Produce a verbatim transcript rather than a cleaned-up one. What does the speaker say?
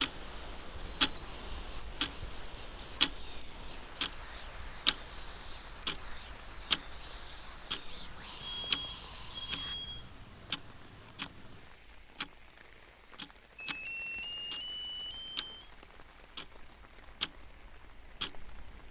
(no speech)